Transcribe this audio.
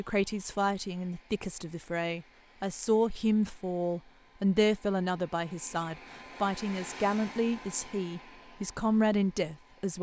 Crates fighting in the thickest of the fray, I saw him fall, and there fell another by his side, fighting as gallantly as he, his comrade in death as